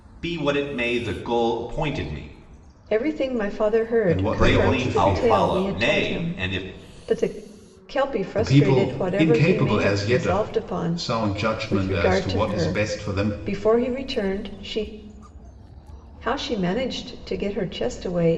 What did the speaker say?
Be what it may, the goal appointed me. Everything my father heard, and what they only I'll follow. Nay, and if... But the Kelpie frustrated whatever he may have resolved upon sound judgment as to what is best for them. Before he returned, how she managed to get her chest away